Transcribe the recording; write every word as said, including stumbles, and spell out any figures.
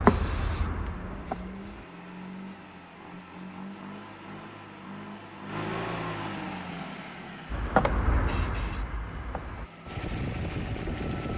(no speech)